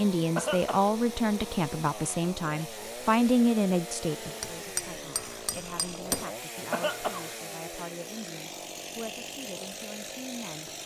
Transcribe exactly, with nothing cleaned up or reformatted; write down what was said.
Indians, they all returned to camp about the same time, finding it in a state of great excitement, it having been attacked a few hours previously by a party of Indians who had succeeded in killing two men